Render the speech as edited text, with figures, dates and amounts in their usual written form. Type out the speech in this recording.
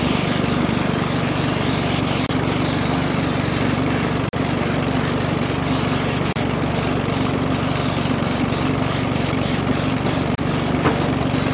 (no speech)